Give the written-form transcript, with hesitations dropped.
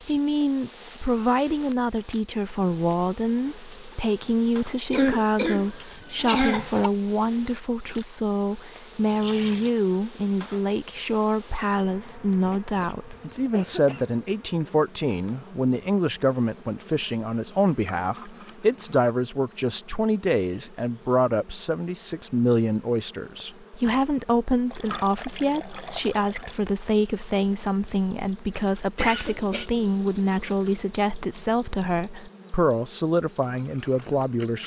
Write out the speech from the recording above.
He means providing another teacher for Walden, taking you to Chicago, shopping for a wonderful trousseau, marrying you in his lakeshore palace, no doubt. It's even said that in 1814, when the English government went fishing on its own behalf, its divers worked just 20 days and brought up 76 million oysters. You haven't opened an office yet? She asked for the sake of saying something and because a practical thing would naturally suggest itself to her. Pearl solidifying into a globular